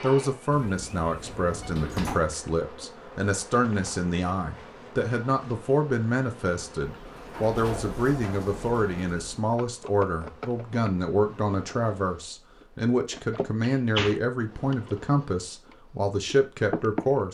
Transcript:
There was a firmness now expressed in the compressed lips, and a sternness in the eye, that had not before been manifested, while there was a breathing of authority in his smallest order, a little gun that worked on a traverse, and which could command nearly every point of the compass, while the ship kept her course.